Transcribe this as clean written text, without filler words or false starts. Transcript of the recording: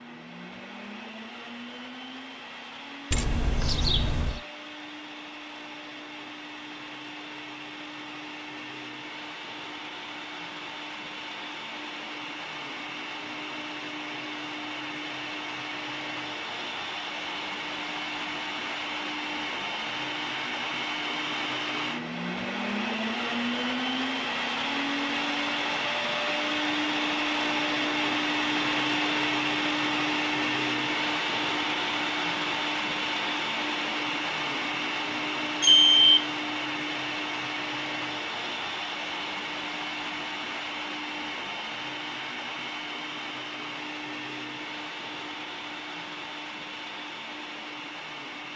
(no speech)